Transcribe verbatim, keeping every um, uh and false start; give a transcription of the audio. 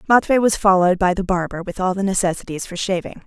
Matre was followed by the barber with all the necessities for shaving.